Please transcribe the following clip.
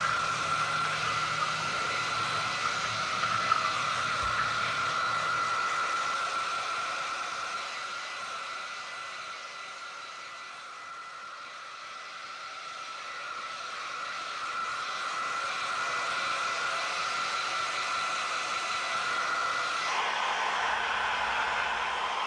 (no speech)